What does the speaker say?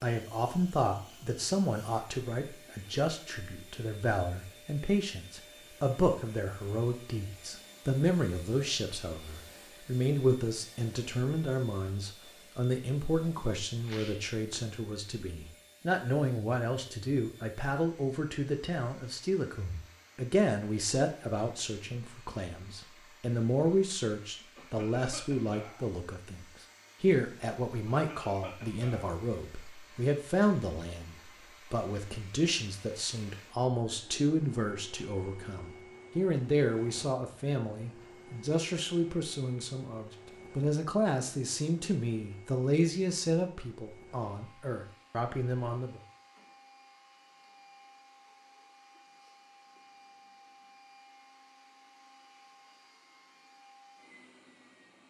I have often thought that someone ought to write a just tribute to their valor and patience, a book of their heroic deeds. The memory of those ships, however, remained with us and determined our minds on the important question where the trade center was to be. Not knowing what else to do, I paddled over to the town of Steilacoom. Again, we set about searching for clams, and the more we searched, the less we liked the look of things. Here, at what we might call the end of our rope, we had found the land, but with conditions that seemed almost too adverse to overcome. Here and there we saw a family industriously pursuing some object, but as a class they seemed to me the laziest set of people on earth, dropping them on the boat.